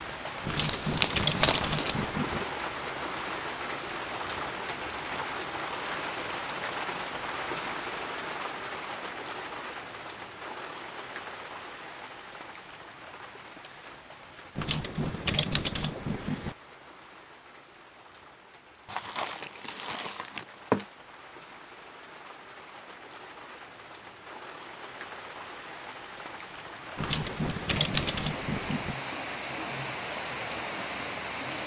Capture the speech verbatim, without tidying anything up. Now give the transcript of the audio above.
(no speech)